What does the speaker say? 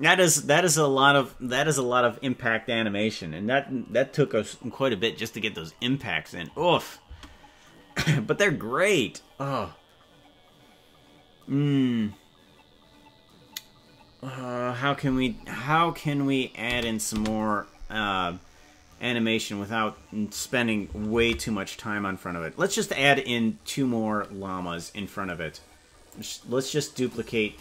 That is a lot of impact animation, and that took us quite a bit just to get those impacts in. Oof. But they're great. Oh. How can we add in some more animation without spending way too much time on front of it? Let's just add in 2 more llamas in front of it. Let's just duplicate